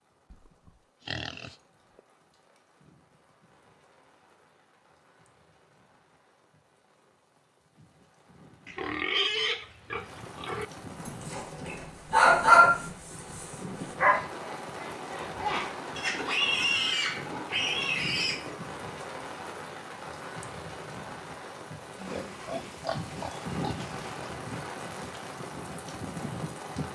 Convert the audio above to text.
(no speech)